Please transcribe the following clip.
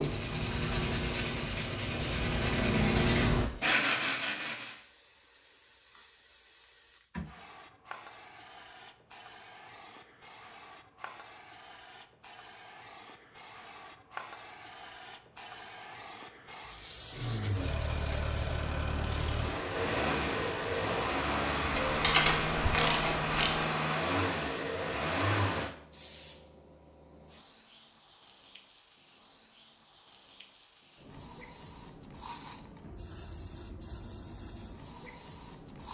(no speech)